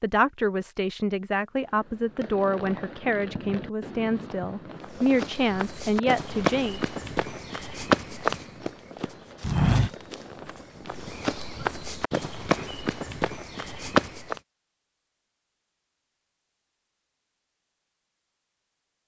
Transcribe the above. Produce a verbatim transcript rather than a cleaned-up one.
The doctor was stationed exactly opposite the door when her carriage came to a standstill. Mere chance, and yet to Jane